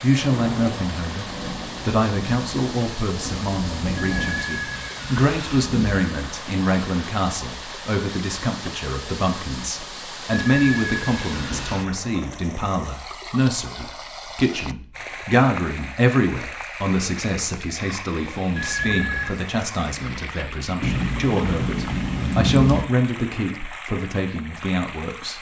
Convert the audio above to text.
You shall let nothing hurt it, that either counsel or purse of Marnell may reach unto. Great was the merriment in Raglan Castle over the discomfiture of the bumpkins, and many were the compliments Tom received in parlour, nursery, kitchen, guard-room, everywhere, on the success of his hastily formed scheme for the chastisement of their presumption. Sure, Herbert, I shall not render the keep for the taking of the outworks.